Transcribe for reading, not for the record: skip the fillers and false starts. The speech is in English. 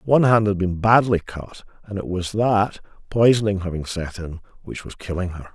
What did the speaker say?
One hand had been badly cut, and it was that, poisoning having set in, which was killing her.